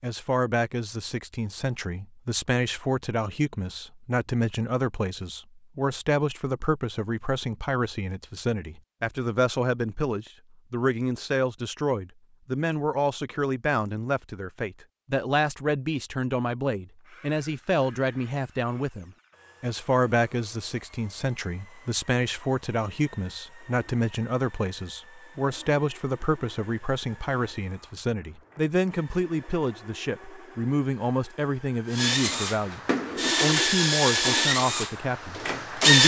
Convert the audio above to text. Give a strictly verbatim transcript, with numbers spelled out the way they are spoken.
As far back as the sixteenth century, the Spanish forts at Alhucemas, not to mention other places, were established for the purpose of repressing piracy in its vicinity. After the vessel had been pillaged, the rigging and sails destroyed, the men were all securely bound and left to their fate. That last red beast turned on my blade, and as he fell dragged me half down with him. As far back as the sixteenth century, the Spanish forts at Alhucemas, not to mention other places, were established for the purpose of repressing piracy in its vicinity. They then completely pillaged the ship, removing almost everything of any use or value. Only two Moors were sent off with the captain. In